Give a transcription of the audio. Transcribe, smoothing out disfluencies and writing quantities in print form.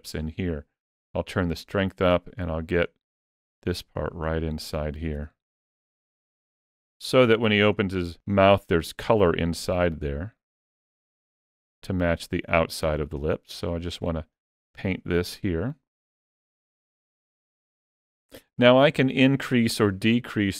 in here. I'll turn the strength up and I'll get this part right inside here, so that when he opens his mouth, there's color inside there to match the outside of the lips. So I just want to paint this here. Now I can increase or decrease